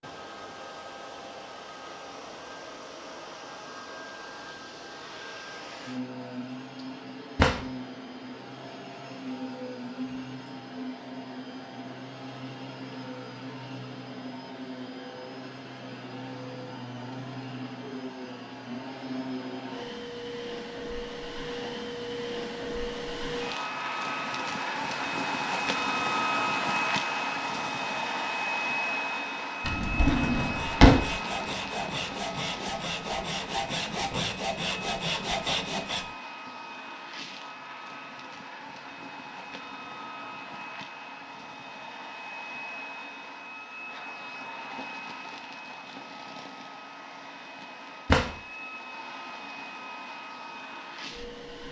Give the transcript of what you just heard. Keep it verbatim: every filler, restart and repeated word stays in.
(no speech)